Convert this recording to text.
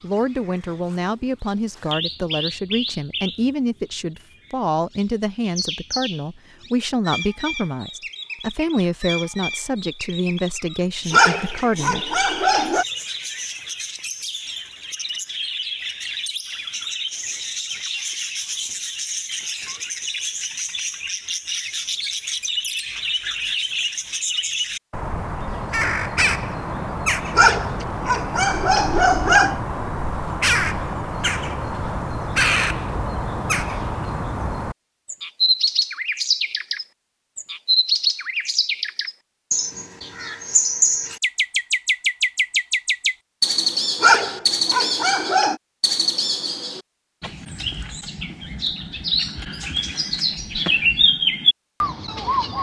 Lord de Winter will now be upon his guard if the letter should reach him, and even if it should fall into the hands of the cardinal, we shall not be compromised. A family affair was not subject to the investigation of the cardinal.